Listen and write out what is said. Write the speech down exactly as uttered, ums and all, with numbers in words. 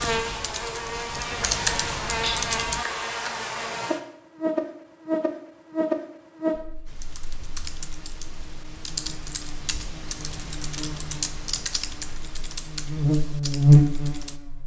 (no speech)